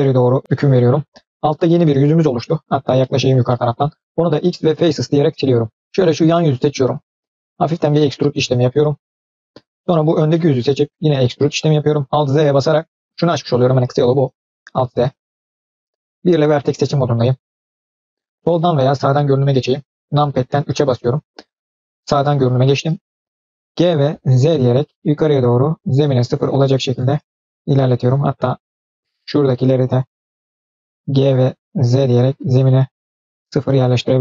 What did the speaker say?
doğru hüküm veriyorum. Altta yeni bir yüzümüz oluştu. Hatta yaklaşayım yukarı taraftan. Onu da X ve Faces diyerek siliyorum. Şöyle şu yan yüzü seçiyorum. Hafiften bir extrude işlemi yapıyorum. Sonra bu öndeki yüzü seçip yine extrude işlemi yapıyorum. Alt Z'ye basarak şunu açmış oluyorum. Hani kısa yolu bu. Alt Z. Bir ile vertex seçim modundayım. Soldan veya sağdan görünüme geçeyim. Numpad'den 3'e basıyorum. Sağdan görünüme geçtim. G ve Z diyerek yukarıya doğru zemine 0 olacak şekilde ilerletiyorum. Hatta şuradakileri de G ve Z diyerek zemine 0 yerleştirebilirim.